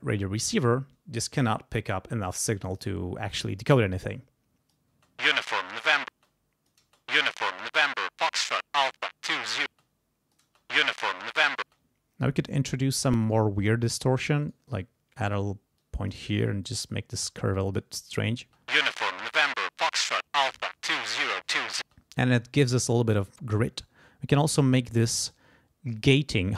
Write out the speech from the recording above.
radio receiver just cannot pick up enough signal to actually decode anything. Uniform November. Uniform November. Foxtrot Alpha 20. Uniform November. Now we could introduce some more weird distortion, like add a little point here and just make this curve a little bit strange. Uniform November. Foxtrot Alpha 2020. And it gives us a little bit of grit. We can also make this gating